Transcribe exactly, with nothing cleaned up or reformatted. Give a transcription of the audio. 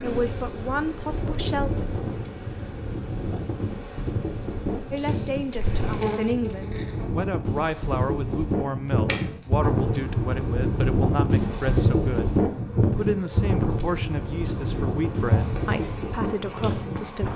There was but one possible shelter, no less dangerous to us than England. Wet up rye flour with lukewarm milk. Water will do to wet it with, but it will not make the bread so good. Put in the same proportion of yeast as for wheat bread. Ice pattered across a distant